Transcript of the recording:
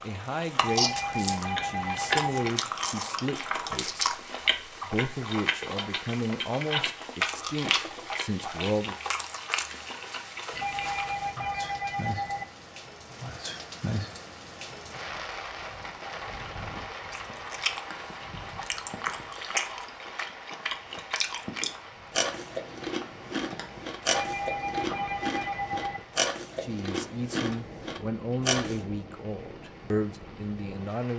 a high-grade cream cheese similar to split cakes, both of which are becoming almost extinct since World Nice. Nice. Nice. cheese eaten when only a week old, served in the anonymous